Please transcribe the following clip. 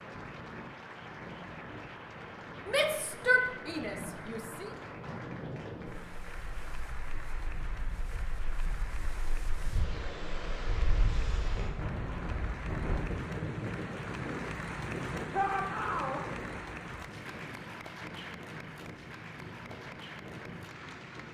Mr. Penis, you see?